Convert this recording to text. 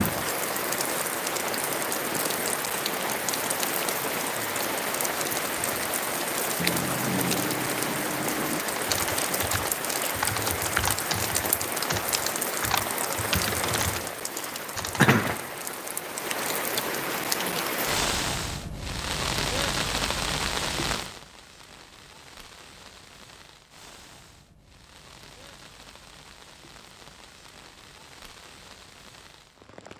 (no speech)